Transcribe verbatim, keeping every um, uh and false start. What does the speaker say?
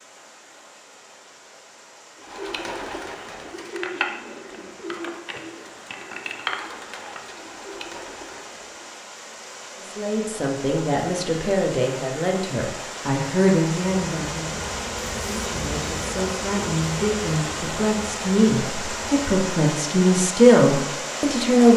Displayed something that Mister Paraday had lent her. I heard again about it. It was so frightening, frequent, perplexed me. It perplexed me still. To turn